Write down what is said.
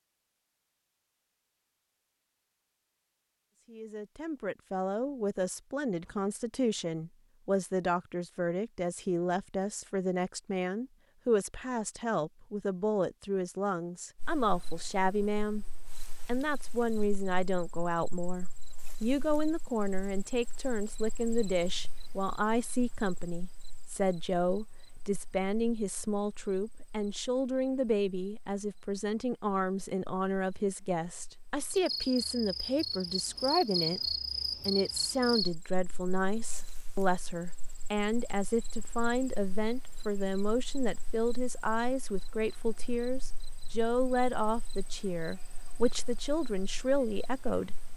"He is a temperate fellow with a splendid constitution," was the doctor's verdict as he left us for the next man, who was past help with a bullet through his lungs. "I'm awful shabby, ma'am, and that's one reason I don't go out more. You go in the corner and take turns licking the dish while I see company," said Joe, disbanding his small troop and shouldering the baby as if presenting arms in honor of his guest. "I see a piece in the paper describing it, and it sounded dreadful nice." Bless her. And as if to find a vent for the emotion that filled his eyes with grateful tears, Joe led off the cheer, which the children shrilly echoed.